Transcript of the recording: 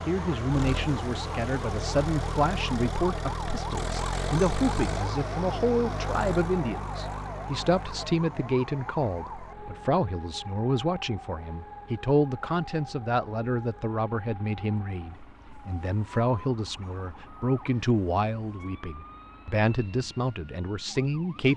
Here his ruminations were scattered by the sudden flash and report of pistols and the whooping as if from a whole tribe of Indians. He stopped his team at the gate and called, but Frau Hildesmuller was watching for him. He told the contents of that letter that the robber had made him read, and then Frau Hildesmuller broke into wild weeping. The band had dismounted and were singing